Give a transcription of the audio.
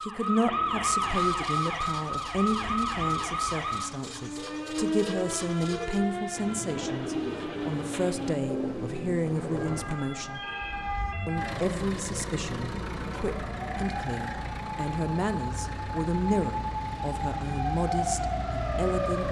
He could not have supposed in the power of any concurrence of circumstances to give her so many painful sensations on the first day of hearing of William's promotion, when every suspicion, quick and clear, and her manners were the mirror of her own modest and elegant